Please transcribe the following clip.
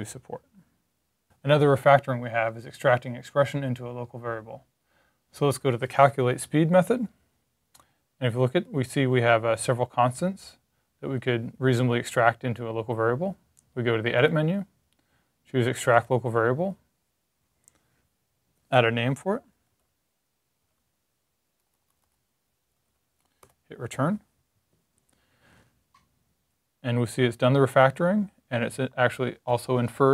support. Another refactoring we have is extracting expression into a local variable. So let's go to the calculate speed method. And if you look at, we see we have several constants that we could reasonably extract into a local variable. We go to the edit menu, choose extract local variable, add a name for it, hit return, and we see it's done the refactoring, and it's actually also inferred